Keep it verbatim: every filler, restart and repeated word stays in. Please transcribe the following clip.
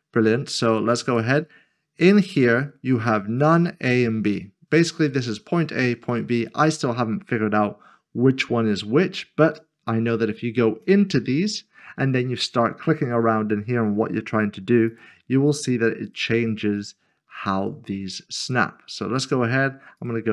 Brilliant. So let's go ahead. In here, you have none A and B. Basically, this is point A, point B. I still haven't figured out which one is which, but I know that if you go into these and then you start clicking around in here and what you're trying to do, you will see that it changes how these snap. So let's go ahead. I'm going to go